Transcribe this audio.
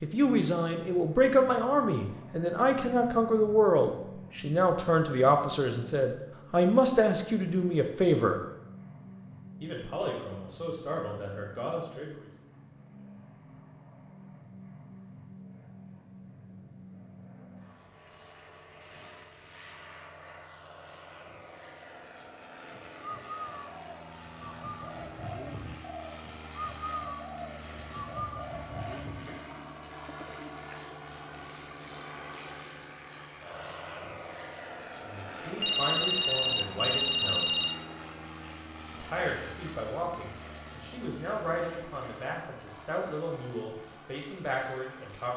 If you resign, it will break up my army, and then I cannot conquer the world." She now turned to the officers and said, "I must ask you to do me a favor." Even Polychrome was so startled at her gauze draperies. Finally formed and white as snow. Tired her feet by walking, so she was now riding upon the back of the stout little mule, facing backwards and talking